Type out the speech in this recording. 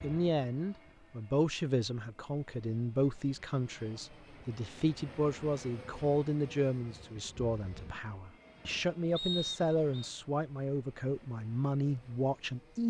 In the end, when Bolshevism had conquered in both these countries, the defeated bourgeoisie called in the Germans to restore them to power. They shut me up in the cellar and swiped my overcoat, my money, watch and